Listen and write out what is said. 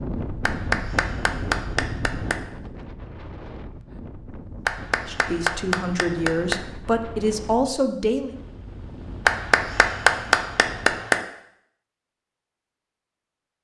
These 200 years, but it is also daily.